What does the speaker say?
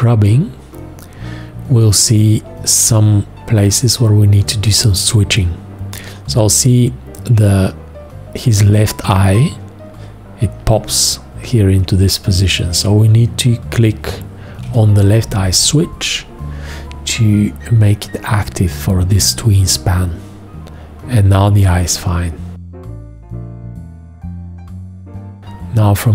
rubbing, we'll see some places where we need to do some switching. So I'll see his left eye, it pops here into this position. So we need to click on the left eye switch to make it active for this tween span. And now the eye is fine. Now from